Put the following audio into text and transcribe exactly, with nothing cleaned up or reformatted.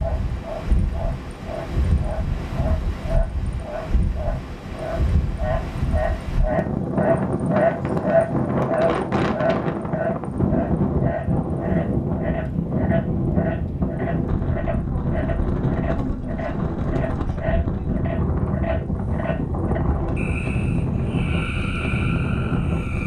(no speech)